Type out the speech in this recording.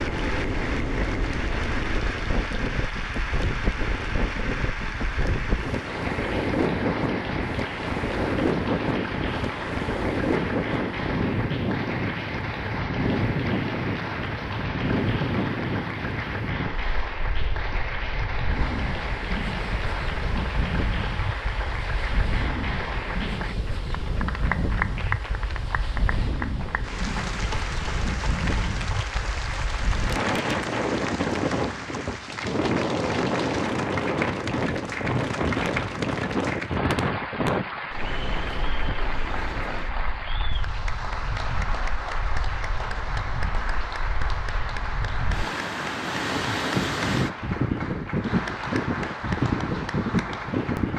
(no speech)